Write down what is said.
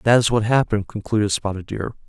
That is what happened, concluded Spotted Deer.